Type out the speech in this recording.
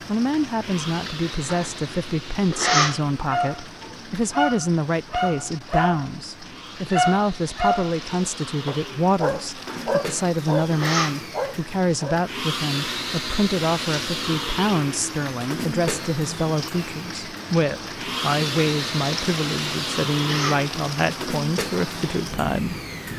When a man happens not to be possessed of 50 pence in his own pocket, if his heart is in the right place, it bounds. If his mouth is properly constituted, it waters at the sight of another man who carries about with him a printed offer of 50 pounds sterling addressed to his fellow creatures. Well, I waive my privilege of setting you right on that point for a fitter time.